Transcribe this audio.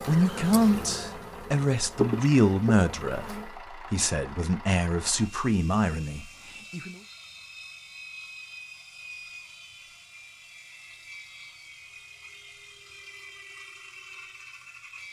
When you can't arrest the real murderer, he said with an air of supreme irony, you can...